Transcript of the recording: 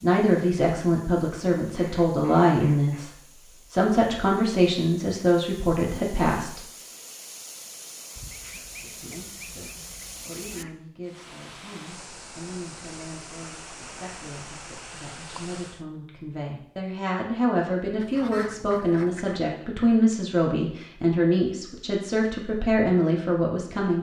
Neither of these excellent public servants had told a lie in this. Some such conversations as those reported had passed. Another tone would convey. There had, however, been a few words spoken on the subject between Mrs. Roby and her niece, which had served to prepare Emily for what was coming.